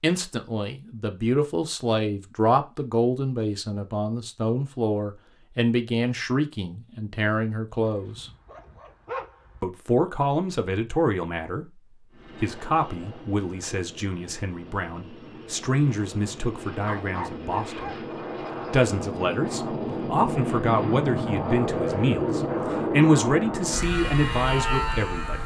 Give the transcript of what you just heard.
Instantly, the beautiful slave dropped the golden basin upon the stone floor and began shrieking and tearing her clothes. 4 columns of editorial matter. His copy, wittily says Junius Henry Brown, strangers mistook for diagrams of Boston. Dozens of letters, often forgot whether he had been to his meals, and was ready to see and advise with everybody.